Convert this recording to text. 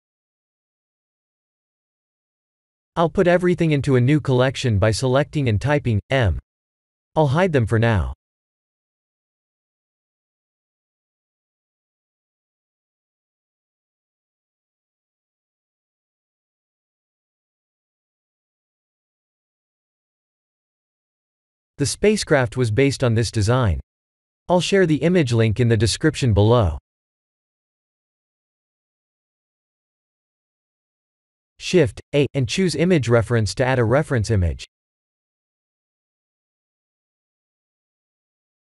I'll put everything into a new collection by selecting and typing M. I'll hide them for now. The spacecraft was based on this design. I'll share the image link in the description below. Shift-A, and choose Image Reference to add a reference image.